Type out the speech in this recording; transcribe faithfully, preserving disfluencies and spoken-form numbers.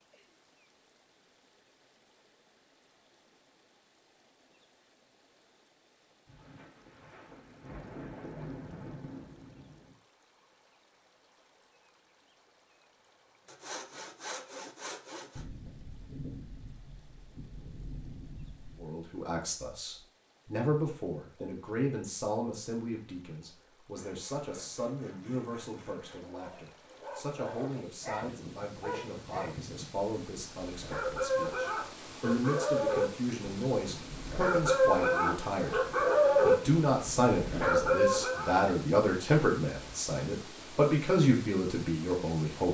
World who acts thus. Never before, in a grave and solemn assembly of deacons, was there such a sudden and universal burst of laughter, such a holding of sides and vibration of bodies, as followed this unexpected speech. In the midst of the confusion and noise, Perkins quietly retired. You do not sign it because this, that, or the other temperate man has signed it, but because you feel it to be your only hope.